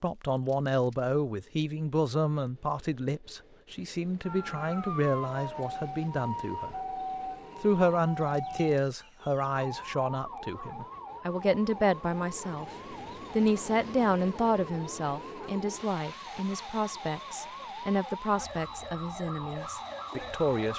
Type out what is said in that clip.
Propped on one elbow, with heaving bosom and parted lips, she seemed to be trying to realise what had been done to her. Through her undried tears her eyes shone up to him. "I will get into bed by myself." Then he sat down and thought of himself and his life and his prospects, and of the prospects of his enemies. Victorious,